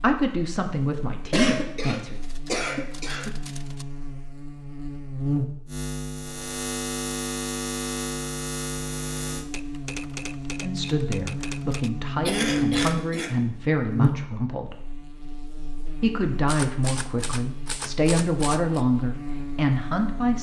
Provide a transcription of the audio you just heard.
I could do something with my teeth, answered. And stood there, looking tired and hungry and very much rumpled. He could dive more quickly, stay underwater longer, and hunt by